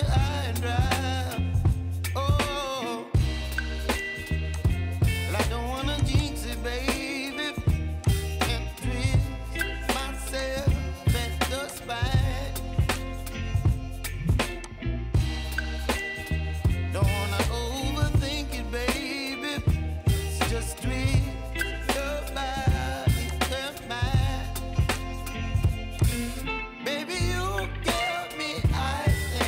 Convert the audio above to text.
high and dry. Oh, well, I don't wanna jinx it, baby, and twist myself at the spine. Don't wanna overthink it, baby. It's just twist your body and mine. Baby, you